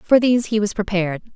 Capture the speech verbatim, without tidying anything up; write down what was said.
For these he was prepared.